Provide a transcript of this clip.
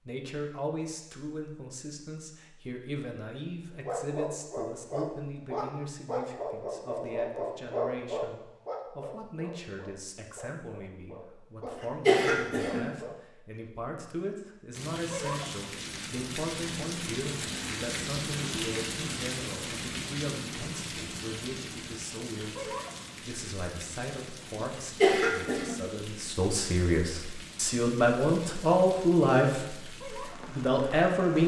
Nature, always true and consistent, here even naive, exhibits to us openly the inner significance of the act of generation. Of what nature this example may be, what form it may have, and impart to it, is not essential. The important point here is that something is willed in general, and the degree of intensity with which it is so willed. This is why the sight of the corpse is suddenly so serious. Sealed by want, all through life, without ever being